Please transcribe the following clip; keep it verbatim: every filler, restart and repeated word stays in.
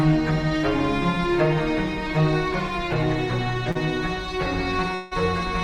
(no speech)